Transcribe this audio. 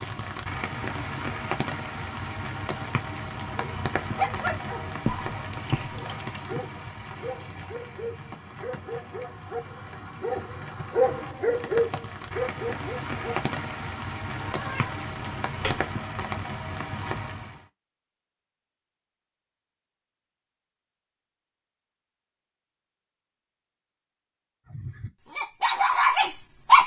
(no speech)